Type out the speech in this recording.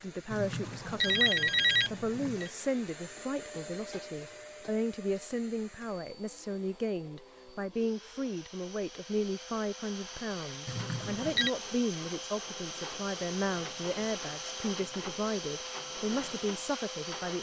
The parachute was cut away. The balloon ascended with frightful velocity, owing to the ascending power it necessarily gained by being freed from a weight of nearly 500 pounds, and had it not been that its occupants applied their mouths to the airbags previously provided, they must have been suffocated by the